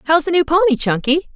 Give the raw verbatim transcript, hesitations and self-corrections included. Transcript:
How's the new pony, Chunky?